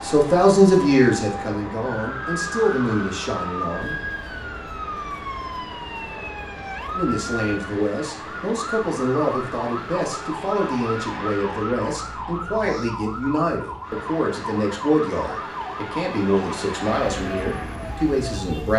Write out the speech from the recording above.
So thousands of years have come and gone, and still the moon is shining on. In this land of the West, most couples in love have thought it best to follow the ancient way of the rest and quietly get united. The court's at the next woodyard. It can't be more than 6 miles from here. 2 acres in Nebraska.